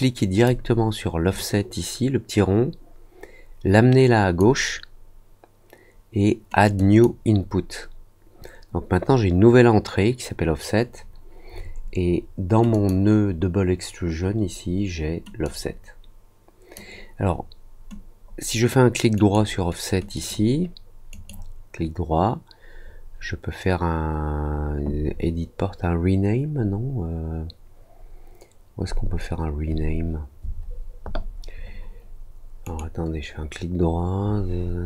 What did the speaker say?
cliquer directement sur l'offset ici, le petit rond, l'amener là à gauche et Add New Input. Donc maintenant j'ai une nouvelle entrée qui s'appelle Offset et dans mon nœud Double Extrusion ici j'ai l'offset. Alors si je fais un clic droit sur Offset ici, clic droit, je peux faire un Edit Port, un Rename, non où est-ce qu'on peut faire un Rename? Alors attendez, je fais un clic droit.